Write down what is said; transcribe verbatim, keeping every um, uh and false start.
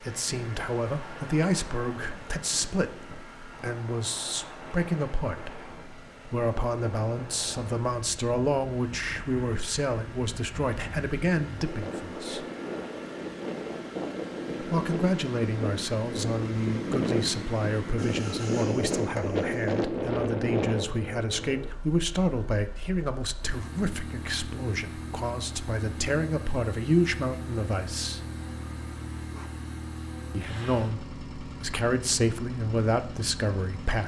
It seemed, however, that the iceberg had split and was breaking apart, whereupon the balance of the monster along which we were sailing was destroyed, and it began dipping from us. While congratulating ourselves on the goodly supply of provisions and water we still had on hand, and on the dangers we had escaped, we were startled by hearing a most terrific explosion caused by the tearing apart of a huge mountain of ice. We had known was carried safely and without discovery past